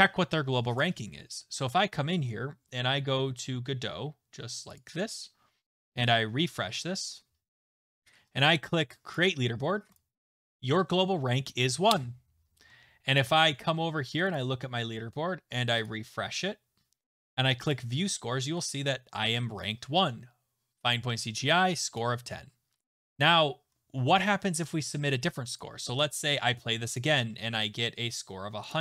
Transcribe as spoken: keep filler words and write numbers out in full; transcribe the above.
check what their global ranking is. So if I come in here and I go to Godot, just like this, and I refresh this, and I click create leaderboard, your global rank is one. And if I come over here and I look at my leaderboard and I refresh it, and I click view scores, you'll see that I am ranked one. Find point C G I, score of ten. Now, what happens if we submit a different score? So let's say I play this again and I get a score of one hundred.